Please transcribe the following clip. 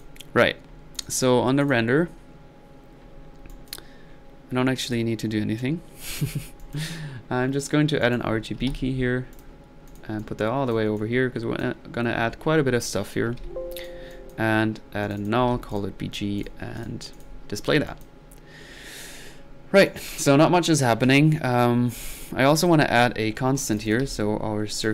Right, so on the render, I don't actually need to do anything. I'm just going to add an RGB key here and put that all the way over here because we're gonna add quite a bit of stuff here, and add a null, call it BG, and display that. Right, so not much is happening. I also want to add a constant here, so our circle